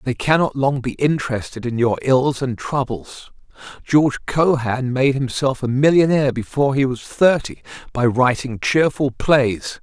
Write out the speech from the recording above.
They cannot long be interested in your ills and troubles. George Cohan made himself a millionaire before he was 30 by writing cheerful plays.